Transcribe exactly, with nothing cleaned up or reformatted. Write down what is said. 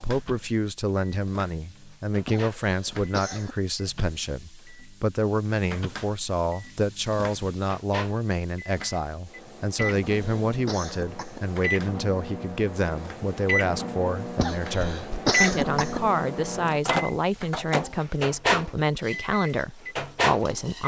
Pope refused to lend him money, and the King of France would not increase his pension. But there were many who foresaw that Charles would not long remain in exile, and so they gave him what he wanted, and waited until he could give them what they would ask for in their turn. Printed on a card the size of a life insurance company's complimentary calendar. Always an